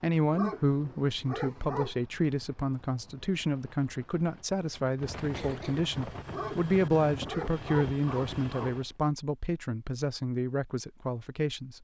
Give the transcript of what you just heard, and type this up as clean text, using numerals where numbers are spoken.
Anyone who, wishing to publish a treatise upon the constitution of the country, could not satisfy this threefold condition, would be obliged to procure the endorsement of a responsible patron possessing the requisite qualifications.